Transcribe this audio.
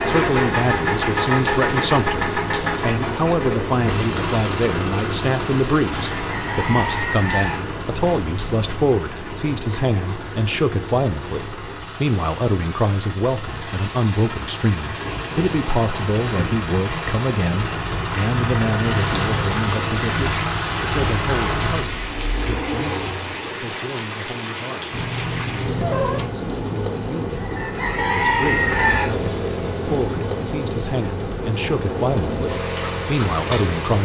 circling batteries would soon threaten Sumter, and however defiantly the flag there might snap in the breeze, it must come down. A tall youth rushed forward, seized his hand, and shook it violently, meanwhile uttering cries of welcome at an unbroken stream. Could it be possible that he would come again, and in the manner that the old woman had predicted, to say that Harry's party would cancel or join the Holy Guard? This is beyond belief. It was true, nevertheless. Forward, seized his hand, and shook it violently, meanwhile uttering cries